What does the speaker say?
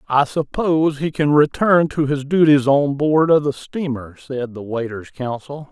"I suppose he can return to his duties on board of the steamer," said the Waiters' Council.